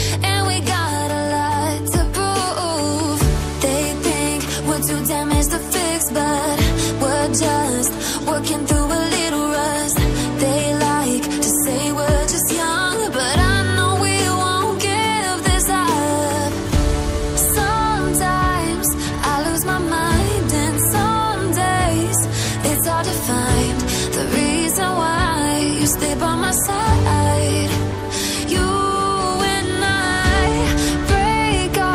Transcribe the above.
and we got a lot to prove. They think we're too damaged to fix, but we're just working through a little rust. They like to say we're just young, but I know we won't give this up. Sometimes I lose my mind, and some days it's hard to find the reason why you stay by my side.